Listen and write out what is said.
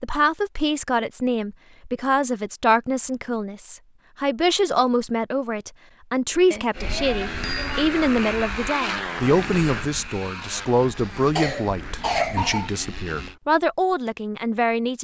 The path of peace got its name because of its darkness and coolness. How bushes almost met over it, and trees kept it shady, even in the middle of the day. The opening of this door disclosed a brilliant light, and she disappeared. Rather odd looking and very neat